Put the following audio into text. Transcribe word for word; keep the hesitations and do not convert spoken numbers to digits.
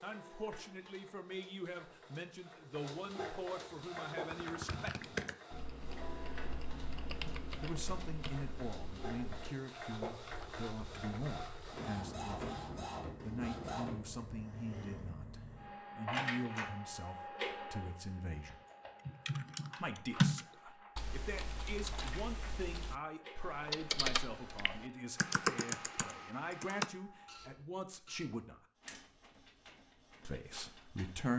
Unfortunately for me, you have mentioned the one poet for whom I have any respect. There was something in it all that made the curate feel there ought to be more, as the prophet. The knight knew something he did not, and he yielded himself to its invasion. My dear sir, if there is one thing I pride myself upon, it is fair play, and I grant you at once she would not. Face returned